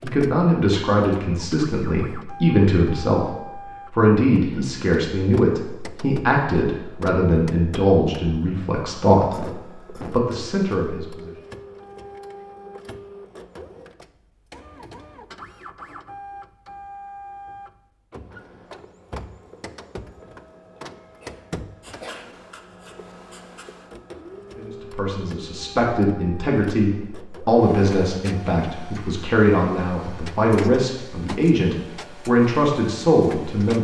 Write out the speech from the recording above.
He could not have described it consistently, even to himself, for indeed he scarcely knew it. He acted rather than indulged in reflex thought, but the center of his position. To persons of suspected integrity, all the business, in fact, which was carried on now at the vital risk of the agent, were entrusted solely to members